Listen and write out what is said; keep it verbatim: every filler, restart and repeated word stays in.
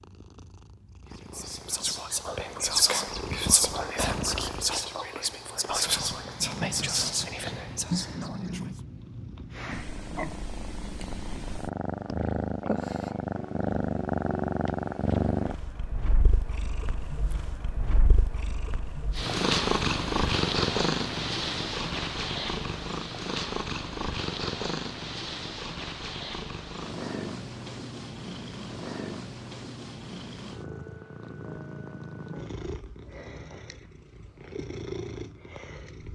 (no speech)